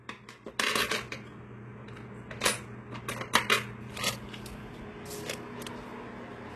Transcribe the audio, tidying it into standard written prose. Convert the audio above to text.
(no speech)